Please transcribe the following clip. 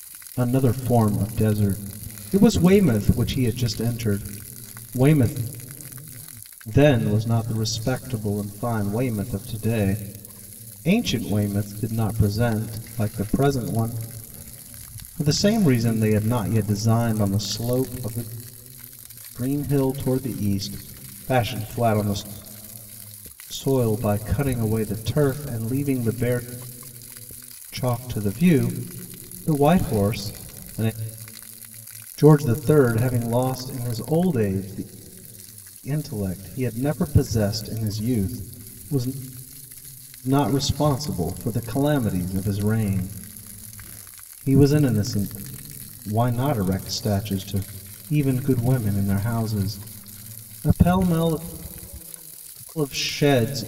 Another form of desert. It was Weymouth which he had just entered. Weymouth then was not the respectable and fine Weymouth of today. Ancient Weymouth did not present like the present one. For the same reason they had not yet designed on the slope of the green hill toward the east, fashioned flat on the soil by cutting away the turf and leaving the bare chalk to the view, the White Horse, and George III, having lost in his old age the intellect he had never possessed in his youth, was not responsible for the calamities of his reign. He was an innocent. Why not erect statues to even good women in their houses? A pell-mell of sheds